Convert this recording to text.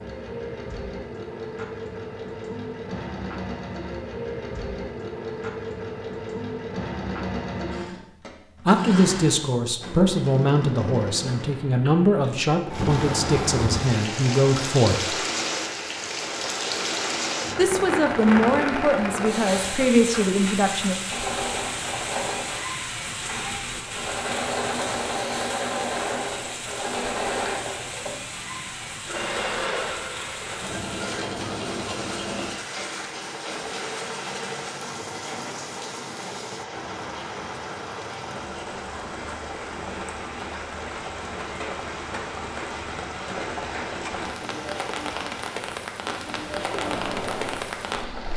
After this discourse, Percival mounted the horse, and taking a number of sharp-pointed sticks in his hand, he rode forth. This was of the more importance because, previous to the introduction of